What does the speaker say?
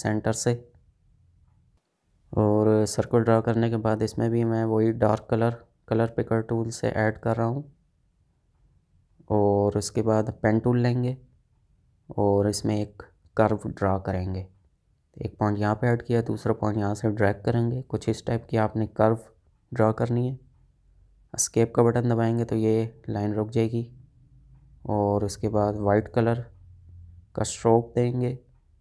Centre से। और circle draw करने के बाद इसमें भी मैं वही डार्क कलर पिकर टूल से ऐड कर रहा हूँ। और इसके बाद पेन टूल लेंगे और इसमें एक कर्व ड्रा करेंगे। एक पॉइंट यहाँ पे ऐड किया, दूसरा पॉइंट यहाँ से ड्रैग करेंगे। कुछ इस टाइप की आपने कर्व ड्रा करनी है। एस्केप का बटन दबाएंगे तो ये लाइन रुक जाएगी। और उसके बाद वाइट कलर का स्ट्रोक देंगे